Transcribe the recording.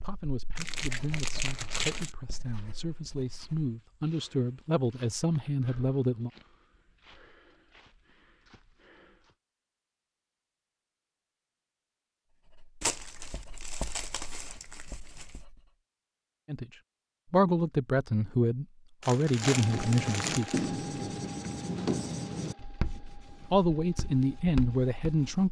Poppin was packed to the brim with salt, tightly pressed down. The surface lay smooth, undisturbed, leveled as some hand had leveled it long. Bargle looked at Breton, who had already given him permission to speak. All the weights in the end where the head and trunk